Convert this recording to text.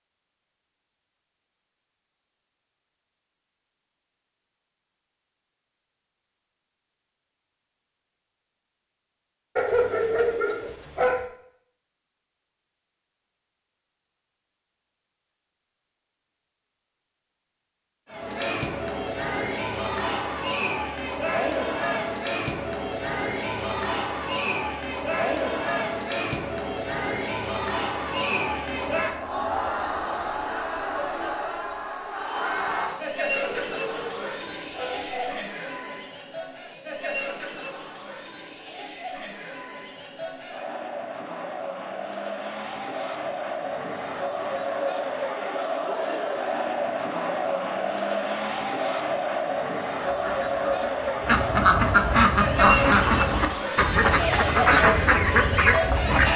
(no speech)